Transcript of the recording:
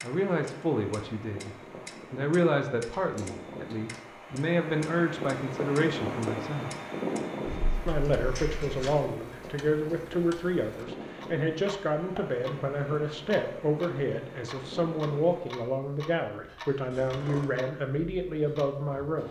I realized fully what you did, and I realized that partly, at least, you may have been urged by consideration for myself. My letter, which was a long one, together with 2 or 3 others, and had just gotten to bed when I heard a step overhead as of someone walking along the gallery, which I now knew ran immediately above my room.